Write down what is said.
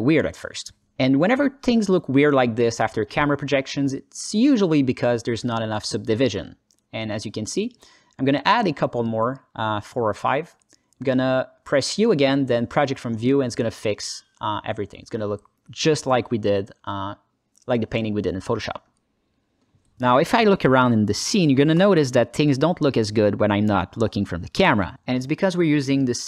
weird at first. And whenever things look weird like this after camera projections, it's usually because there's not enough subdivision. And as you can see, I'm going to add a couple more, 4 or 5. I'm going to press U again, then project from view, and it's going to fix everything. It's going to look just like we did, like the painting we did in Photoshop. Now, if I look around in the scene, you're going to notice that things don't look as good when I'm not looking from the camera. And it's because we're using the